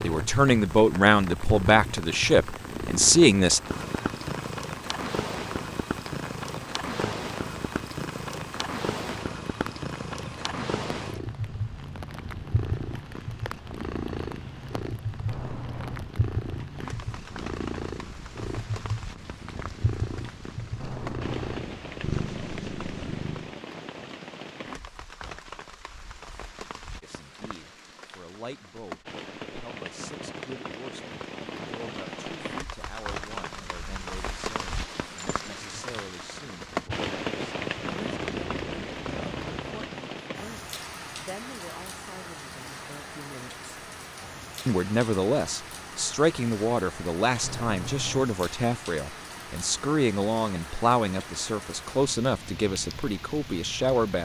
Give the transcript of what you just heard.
They were turning the boat round to pull back to the ship, and seeing this, for a light boat held by 6 good oarsmen, bore about 2 feet to hour 1 and are then loaded sailing, and must necessarily soon Then they were all silent again for a few minutes. Onward, nevertheless, striking the water for the last time just short of our taffrail, and scurrying along and plowing up the surface close enough to give us a pretty copious shower bath.